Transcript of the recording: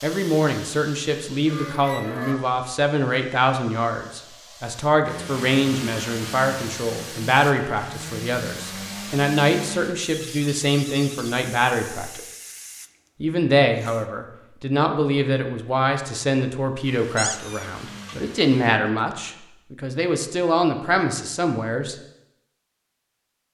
Every morning, certain ships leave the column and move off 7,000 or 8,000 yards as targets for range measuring, fire control, and battery practice for the others. And at night, certain ships do the same thing for night battery practice. Even they, however, did not believe that it was wise to send the torpedo craft around. But it didn't matter much, because they was still on the premises somewheres.